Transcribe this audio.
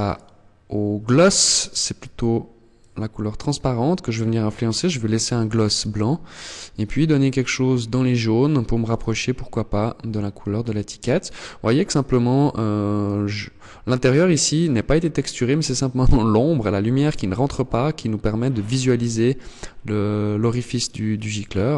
Au gloss, c'est plutôt la couleur transparente que je vais venir influencer. Je vais laisser un gloss blanc et puis donner quelque chose dans les jaunes pour me rapprocher, pourquoi pas, de la couleur de l'étiquette. Vous voyez que simplement l'intérieur ici n'a pas été texturé, mais c'est simplement l'ombre et la lumière qui ne rentre pas qui nous permettent de visualiser l'orifice du gicleur.